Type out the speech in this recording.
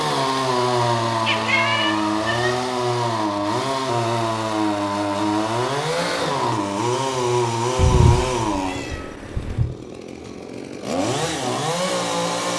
(no speech)